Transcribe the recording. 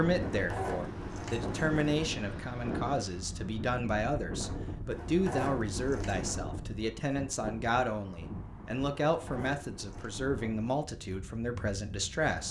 Permit, therefore, the determination of common causes to be done by others, but do thou reserve thyself to the attendance on God only, and look out for methods of preserving the multitude from their present distress.